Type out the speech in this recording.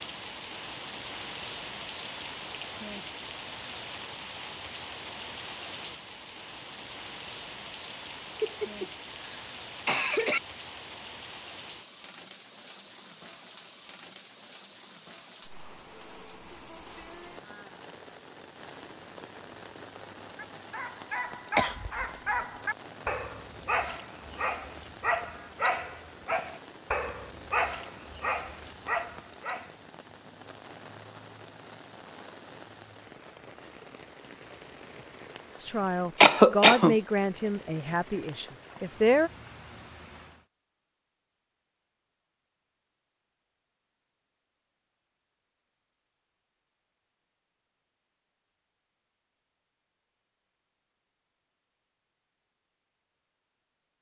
Trial, God may grant him a happy issue. If there